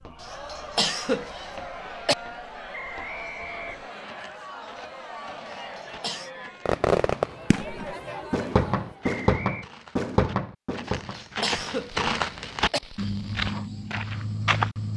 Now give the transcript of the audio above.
(no speech)